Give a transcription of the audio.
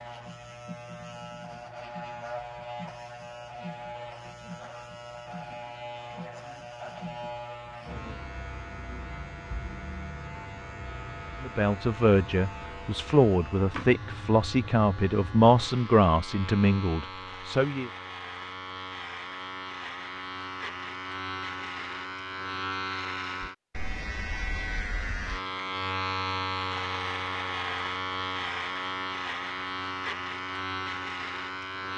The belt of verdure was floored with a thick, flossy carpet of moss and grass intermingled.